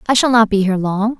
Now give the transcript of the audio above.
I shall not be here long.